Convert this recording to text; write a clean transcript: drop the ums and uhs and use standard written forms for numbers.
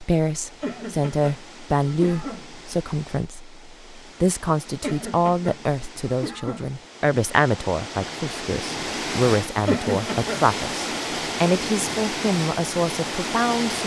Paris, center, banlieue, circumference. This constitutes all the earth to those children. Urbis amator like Fuscus, Ruris amator like Flaccus. And it is for him a source of profound